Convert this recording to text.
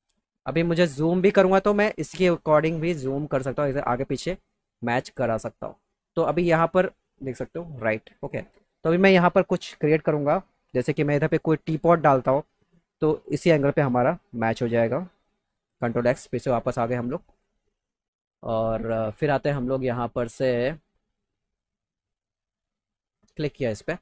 अभी मुझे जूम भी करूँगा तो मैं इसके अकॉर्डिंग भी जूम कर सकता हूँ, इसे आगे पीछे मैच करा सकता हूँ। तो अभी यहाँ पर देख सकते हो राइट। ओके, तो अभी मैं यहाँ पर कुछ क्रिएट करूँगा, जैसे कि मैं इधर पे कोई टीपॉट डालता हूँ तो इसी एंगल पे हमारा मैच हो जाएगा। कंट्रोल एक्स पे से वापस आ गए हम लोग, और फिर आते हैं हम लोग यहाँ पर से क्लिक किया इस पर,